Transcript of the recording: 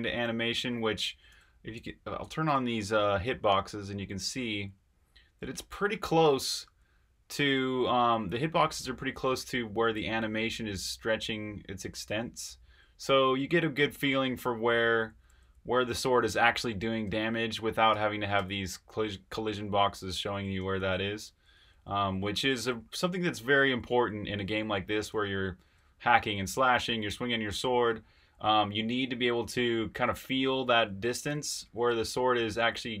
animation, which if you could, I'll turn on these hitboxes and you can see that it's pretty close to the hitboxes are pretty close to where the animation is stretching its extents, so you get a good feeling for where the sword is actually doing damage without having to have these collision boxes showing you where that is, which is something that's very important in a game like this where you're hacking and slashing, you're swinging your sword. You need to be able to kind of feel that distance where the sword is actually